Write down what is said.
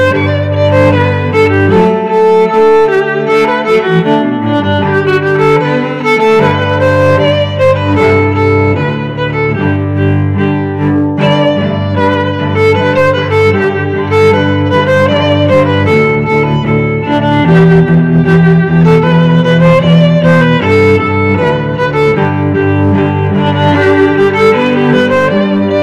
(no speech)